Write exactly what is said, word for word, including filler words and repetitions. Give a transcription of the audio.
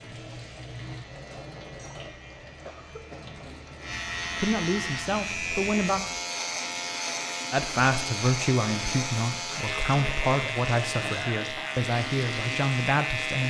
Could not lose himself, but win back. That fast to virtue I impute not, or count part of what I suffer here, as I hear by John the Baptist and